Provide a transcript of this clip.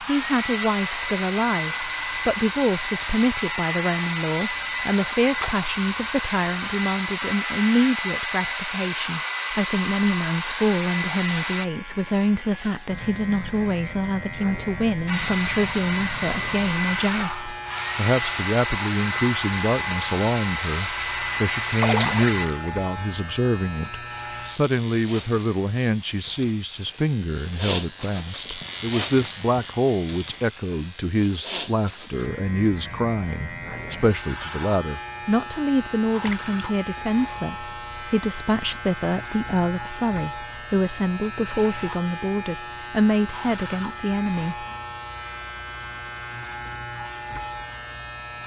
He had a wife still alive, but divorce was permitted by the Roman law, and the fierce passions of the tyrant demanded an immediate gratification. I think many a man's fall under Henry VIII was owing to the fact that he did not always allow the king to win in some trivial matter of game or joust. Perhaps the rapidly increasing darkness alarmed her, for she came nearer without his observing it. Suddenly, with her little hand, she seized his finger and held it fast. It was this black hole which echoed to his laughter and his crying, especially to the latter. Not to leave the northern frontier defenceless, he dispatched thither the Earl of Surrey, who assembled the forces on the borders and made head against the enemy.